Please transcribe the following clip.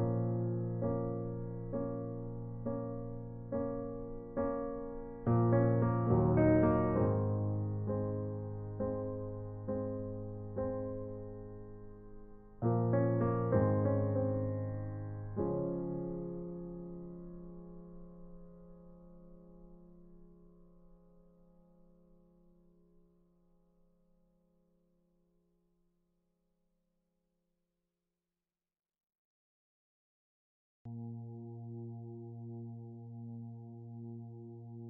(no speech)